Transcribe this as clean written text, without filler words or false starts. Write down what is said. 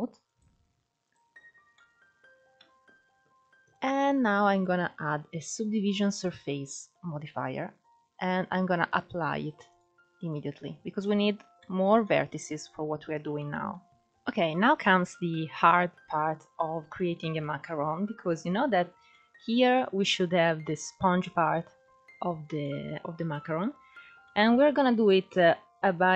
And now I'm gonna add a subdivision surface modifier, and I'm gonna apply it immediately because we need more vertices for what we are doing now. Okay, now comes the hard part of creating a macaron, because you know that here we should have the sponge part of the macaron, and we're gonna do it by